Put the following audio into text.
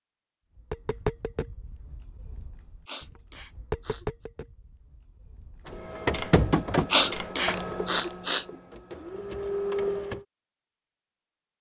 (no speech)